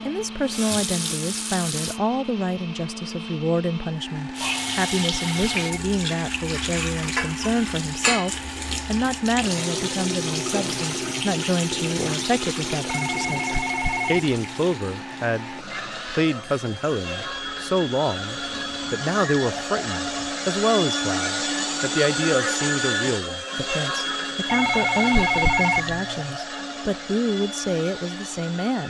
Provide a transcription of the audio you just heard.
In this personal identity is founded all the right and justice of reward and punishment, happiness and misery being that for which everyone is concerned for himself, and not mattering what becomes of any substance not joined to or affected with that consciousness. Katie and Clover had played Cousin Helen so long that now they were frightened, as well as glad, at the idea of seeing the real one. The prince, accountable only for the prince's actions, but who would say it was the same man?